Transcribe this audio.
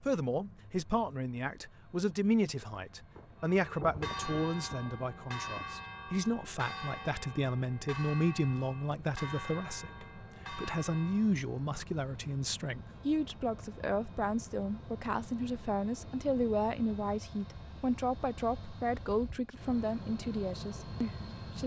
Furthermore, his partner in the act was of diminutive height, and the acrobat looked tall and slender by contrast. It is not fat like that of the Alimentive, nor medium-long like that of the Thoracic, but has unusual muscularity and strength. Huge blocks of earth-brown stone were cast into the furnace until they were in a white heat, when drop by drop red gold trickled from them into the ashes.